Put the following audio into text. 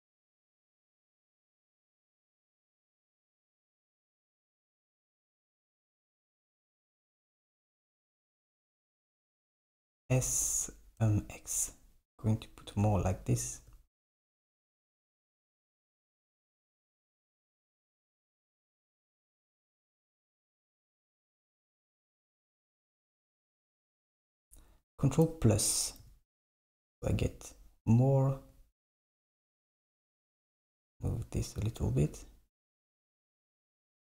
SMX. Going to put more like this. Control plus. So I get more. Move this a little bit.